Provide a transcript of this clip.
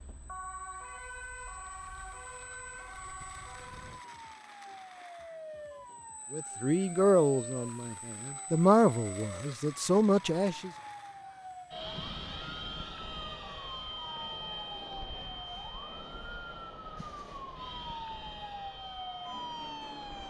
With 3 girls on my hand, the marvel was that so much ashes...